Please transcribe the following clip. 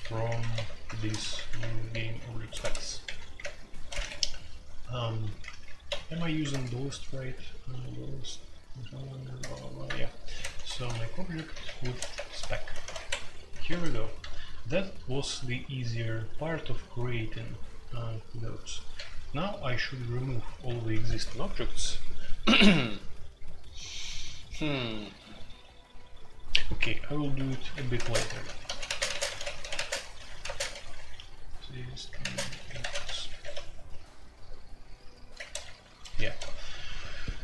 from this new game object specs. Am I using Dost right? Yeah. So make object with spec. Here we go. That was the easier part of creating those. Now I should remove all the existing objects. Okay, I will do it a bit later. Yeah.